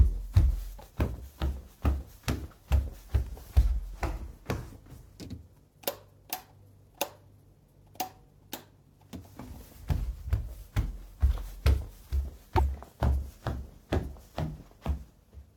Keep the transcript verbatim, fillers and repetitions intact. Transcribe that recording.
(no speech)